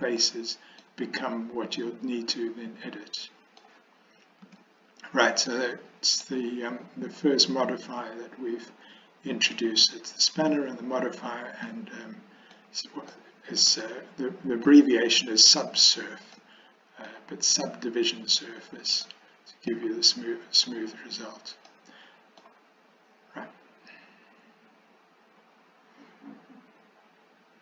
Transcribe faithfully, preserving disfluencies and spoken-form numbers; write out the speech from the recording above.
bases become what you'll need to then edit. Right, so that's the, um, the first modifier that we've introduced. It's the spanner and the modifier, and um, is, uh, the, the abbreviation is subsurf, uh, but subdivision surface, to give you the smooth, smooth result.